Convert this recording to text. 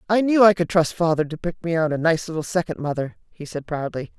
"I knew I could trust Father to pick me out a nice little second mother," he said proudly.